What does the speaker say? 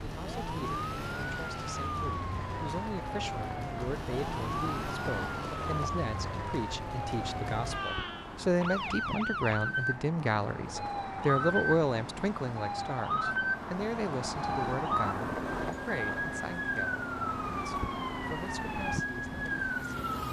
Natasha Keating, in contrast to St. Luke, whose only official Lord bade him leave his boat and his nets to preach and teach the gospel. So they met deep underground in the dim galleries, their little oil lamps twinkling like stars, and there they listened to the word of God, and prayed and sang together. For this capacity is not a capacity